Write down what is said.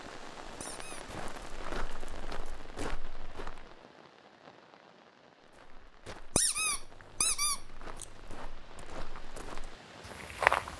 (no speech)